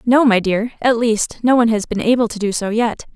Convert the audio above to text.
No, my dear, at least, no one has been able to do so yet.